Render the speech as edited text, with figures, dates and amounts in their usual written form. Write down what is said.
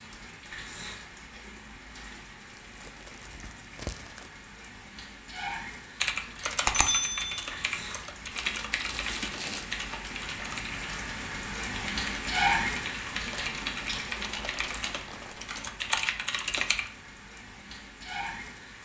(no speech)